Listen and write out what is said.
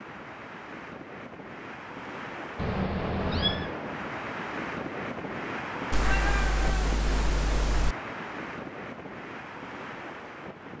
(no speech)